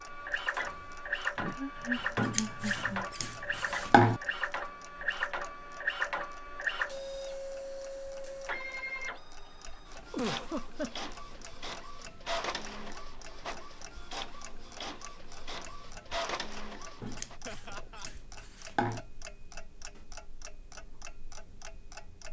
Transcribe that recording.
(no speech)